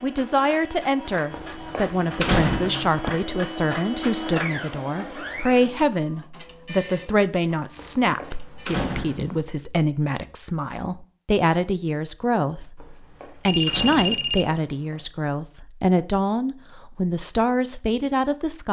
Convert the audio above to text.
"We desire to enter," said one of the princes sharply to a servant who stood near the door. "Pray Heaven that the thread may not snap," he repeated with his enigmatic smile. They added a year's growth, and each night they added a year's growth, and at dawn, when the stars faded out of the sky,